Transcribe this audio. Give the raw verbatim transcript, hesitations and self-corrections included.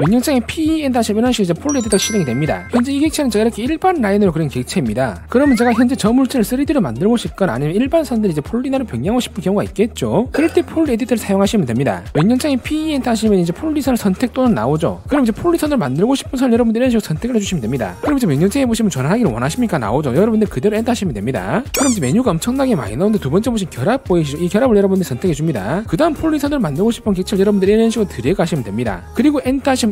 변경창의 피 엔 일 이런 식으로 이제 폴리드가 실행이 됩니다. 현재 이 객체는 제가 이렇게 일반 라인으로 그린 객체입니다. 그러면 제가 현재 저 물체를 쓰리디로 만들고 싶거나 아니면 일반 선들이 이제 폴리나로 변경하고 싶은 경우가 있겠죠. 그럴 때 폴리 에디터를 사용하시면 됩니다. 변경창의 피 엔 하시면 이제 폴리선을 선택 또는 나오죠. 그럼 이제 폴리선을 만들고 싶은 선을 여러분들이 이런 식으로 선택을 해주시면 됩니다. 그럼 이제 변경창에 보시면 전환하기를 원하십니까 나오죠. 여러분들 그대로 엔터 하시면 됩니다. 그럼 이제 메뉴가 엄청나게 많이 나오는데 두 번째 보시면 결합 보이시죠? 이 결합을 여러분들이 선택해 줍니다. 그 다음 폴리선을 만들고 싶은 객체를 여러분들이 이런 식으로 드래그 하시면 됩니다. 그리고 엔터 하시면